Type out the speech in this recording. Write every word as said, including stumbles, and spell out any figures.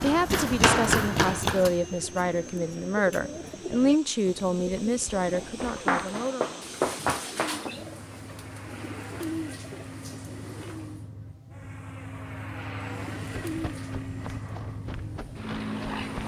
They happened to be discussing the possibility of Miss Ryder committing the murder, and Ling Chu told me that Miss Ryder could not drive a motor.